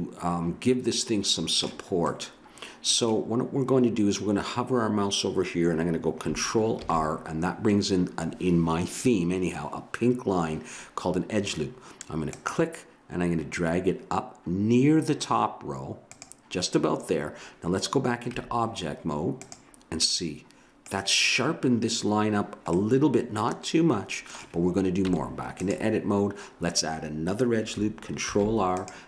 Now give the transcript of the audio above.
give this thing some support. So what we're going to do is we're going to hover our mouse over here, and I'm going to go Control R, and that brings in my theme anyhow, a pink line called an edge loop. I'm going to click, and I'm going to drag it up near the top row, just about there. Now let's go back into object mode and see. That's sharpened this line up a little bit, not too much, but we're going to do more. Back into edit mode, let's add another edge loop, Control R,